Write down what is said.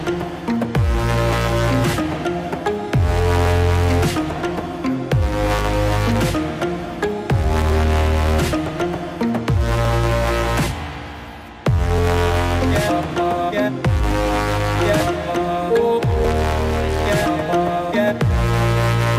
(no speech)